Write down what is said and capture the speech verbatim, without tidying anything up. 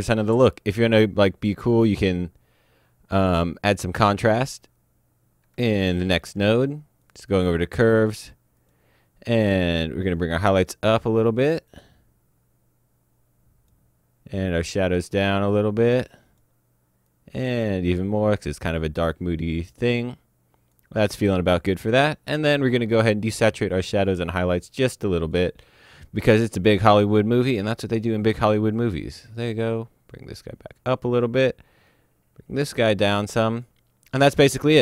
percent of the look. If you want to like be cool, you can um, add some contrast in the next node. Just going over to curves, and we're going to bring our highlights up a little bit and our shadows down a little bit and even more because it's kind of a dark, moody thing. That's feeling about good for that. And then we're going to go ahead and desaturate our shadows and highlights just a little bit because it's a big Hollywood movie, and that's what they do in big Hollywood movies. There you go. Bring this guy back up a little bit. Bring this guy down some. And that's basically it.